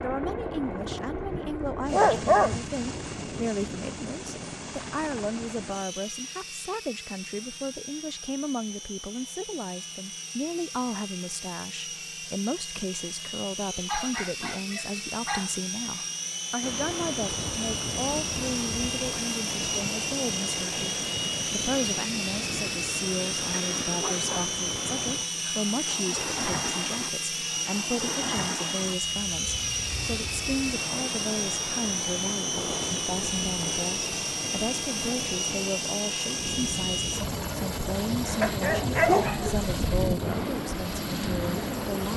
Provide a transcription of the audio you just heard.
There are many English and many Anglo-Irish people who think, merely from ignorance, that Ireland was a barbarous and half-savage country before the English came among the people and civilized them. Nearly all have a moustache, in most cases curled up and pointed at the ends as we often see now. I have done my best to make all three readable and interesting as well as instructive. The furs of animals, such as seals, otters, badgers, foxes, etc., were much used for coats and jackets, and for the edgings of various garments, so that skins of all the various kinds were valuable and fastened on the breast, and as for brooches, they were of all shapes and sizes, from plain, simple, and cheap, some of gold and other expensive material,